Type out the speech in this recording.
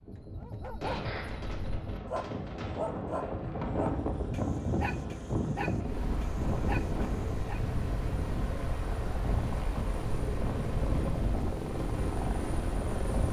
(no speech)